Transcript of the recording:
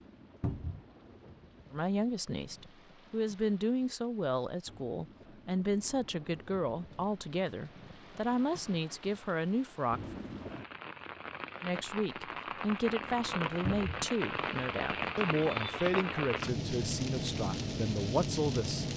My youngest niece, who has been doing so well at school, and been such a good girl altogether, that I must needs give her a new frock next week, and get it fashionably made too, no doubt. No more unfailing corrective to a scene of strife than the "What's all this?"